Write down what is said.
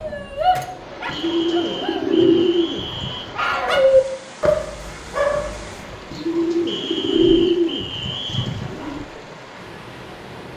(no speech)